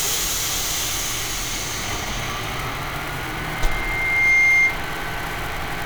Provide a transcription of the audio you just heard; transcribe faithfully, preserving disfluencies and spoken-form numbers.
(no speech)